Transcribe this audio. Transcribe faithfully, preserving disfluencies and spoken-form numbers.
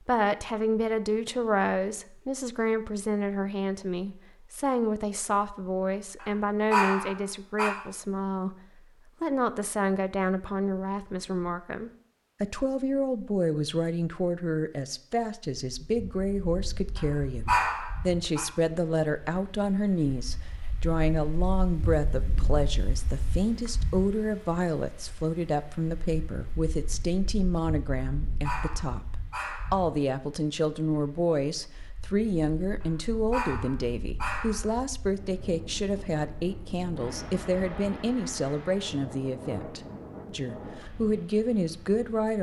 But, having bid adieu to Rose, Missus Graham presented her hand to me, saying with a soft voice, and by no means a disagreeable smile, "Let not the sun go down upon your wrath, Miss Markham." A twelve-year-old boy was riding toward her as fast as his big gray horse could carry him. Then she spread the letter out on her knees, drawing a long breath of pleasure as the faintest odor of violets floated up from the paper with its dainty monogram at the top. All the Appleton children were boys, three younger and two older than Davy, whose last birthday cake should have had eight candles if there had been any celebration of the event. Who had given his good ride